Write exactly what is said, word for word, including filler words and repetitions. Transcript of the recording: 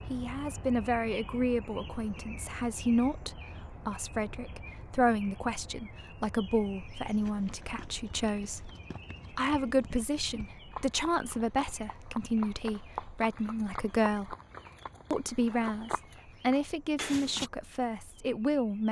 He has been a very agreeable acquaintance, has he not? Asked Frederick, throwing the question like a ball for anyone to catch who chose. I have a good position, the chance of a better, continued he, reddening like a girl. Ought to be roused, and if it gives him a shock at first, it will